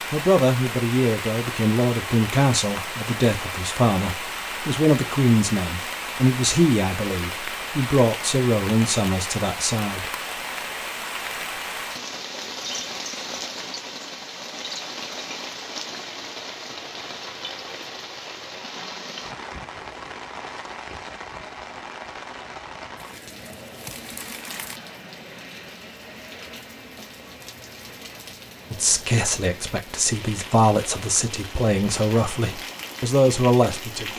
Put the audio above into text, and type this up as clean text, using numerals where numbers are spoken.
Her brother, who but a year ago became Lord of Bryn Castle at the death of his father, was one of the Queen's men, and it was he, I believe, who brought Sir Roland Somers to that side. Scarcely expect to see these varlets of the city playing so roughly as those who are left with